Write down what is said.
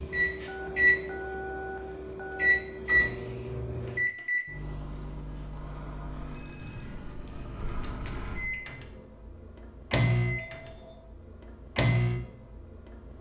(no speech)